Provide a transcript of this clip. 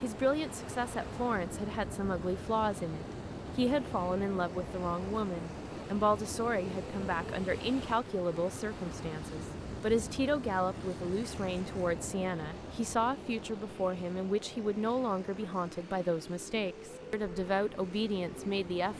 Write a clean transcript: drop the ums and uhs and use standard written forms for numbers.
His brilliant success at Florence had had some ugly flaws in it. He had fallen in love with the wrong woman, and Baldassare had come back under incalculable circumstances. But as Tito galloped with a loose rein towards Siena, he saw a future before him in which he would no longer be haunted by those mistakes. A spirit of devout obedience made the effort.